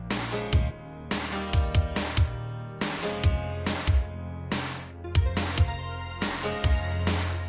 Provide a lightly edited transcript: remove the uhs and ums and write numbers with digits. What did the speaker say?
(no speech)